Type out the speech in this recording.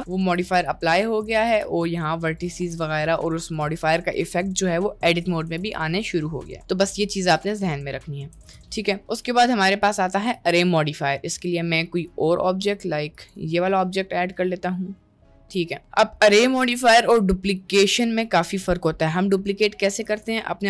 वो modifier apply हो गया है और यहाँ वर्टिसेस वगैरह और उस मॉडिफायर का इफेक्ट जो है वो एडिट मोड में भी आने शुरू हो गया। तो बस ये चीज़ आपने ध्यान में रखनी है, ठीक है। उसके बाद हमारे पास आता है अरे मॉडिफायर। इसके लिए मैं कोई और ऑब्जेक्ट लाइक ये वाला ऑब्जेक्ट ऐड कर लेता हूँ, ठीक है। अब अरे मॉडिफायर और डुप्लीकेशन में काफ़ी फ़र्क होता है। हम डुप्लीकेट कैसे करते हैं, अपने